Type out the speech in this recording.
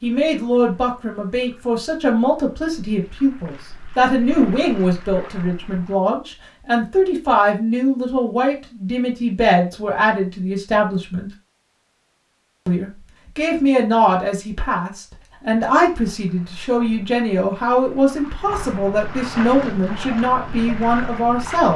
He made Lord Buckram a bait for such a multiplicity of pupils that a new wing was built to Richmond Lodge, and 35 new little white dimity beds were added to the establishment. Gave me a nod as he passed, and I proceeded to show Eugenio how it was impossible that this nobleman should not be one of ourselves.